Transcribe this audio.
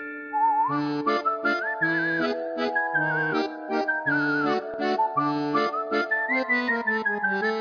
(no speech)